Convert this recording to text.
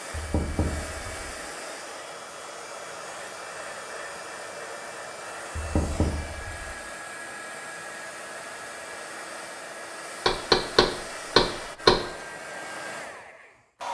(no speech)